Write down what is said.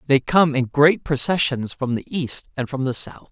They come in great processions from the east and from the south.